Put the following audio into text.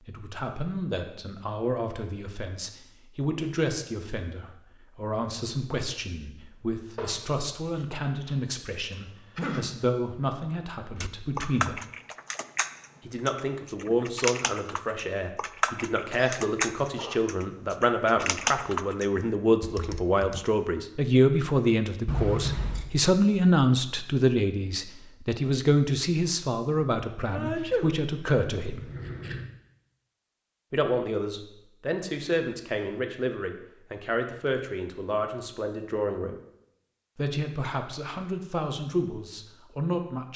It would happen that an hour after the offense he would address the offender, or answer some question, with as trustful and candid an expression as though nothing had happened between them. He did not think of the warm sun and of the fresh air. He did not care for the little cottage children that ran about and prattled when they were in the woods looking for wild strawberries. A year before the end of the course, he suddenly announced to the ladies that he was going to see his father about a plan which had occurred to him. "We don't want the others." Then 2 servants came in rich livery and carried the fir tree into a large and splendid drawing room. That he had perhaps 100,000 roubles, or not much